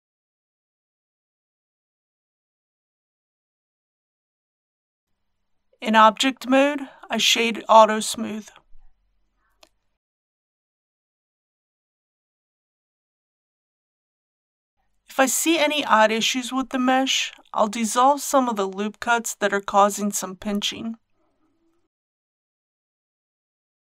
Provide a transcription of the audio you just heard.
In object mode, I shade Auto Smooth. If I see any odd issues with the mesh, I'll dissolve some of the loop cuts that are causing some pinching.